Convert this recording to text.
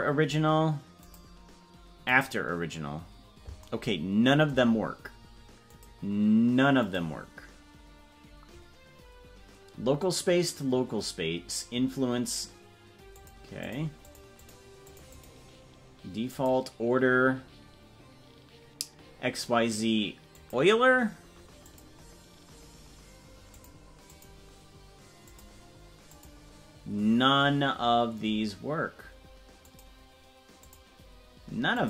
original, after original. Okay, none of them work. None of them work. Local space to local space. Influence. Okay. Default order. XYZ Euler? None of these work. None of